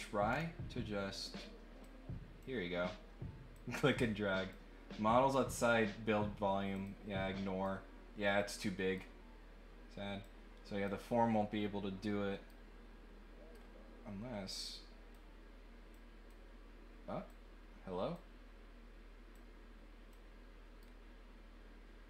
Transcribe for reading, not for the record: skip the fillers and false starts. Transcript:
Try to just, here you go, click and drag. Models outside, build volume, yeah, ignore. Yeah, it's too big. Sad. So yeah, the form won't be able to do it unless, oh, hello?